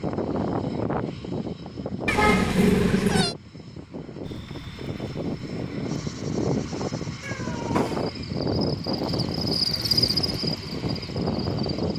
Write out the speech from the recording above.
(no speech)